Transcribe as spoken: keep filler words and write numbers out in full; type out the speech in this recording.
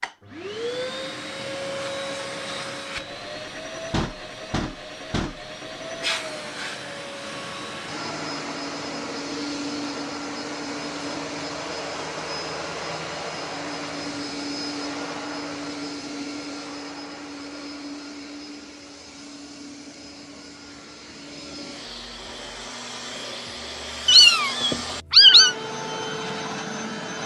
(no speech)